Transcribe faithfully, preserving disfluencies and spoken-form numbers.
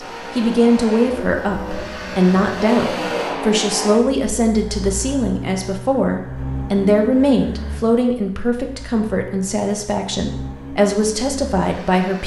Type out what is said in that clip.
He began to wave her up and not down, for she slowly ascended to the ceiling as before, and there remained, floating in perfect comfort and satisfaction, as was testified by her